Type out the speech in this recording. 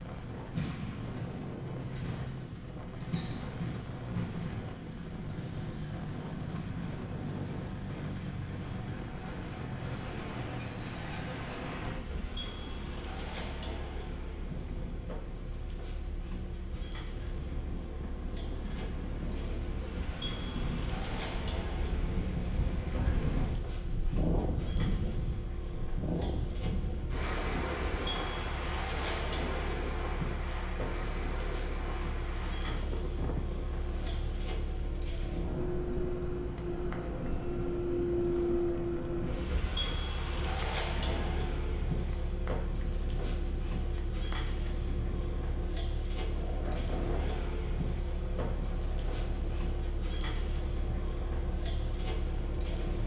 (no speech)